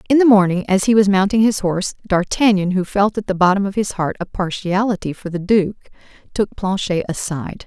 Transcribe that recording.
In the morning, as he was mounting his horse, D'Artagnan, who felt at the bottom of his heart a partiality for the Duke, took Planchet aside.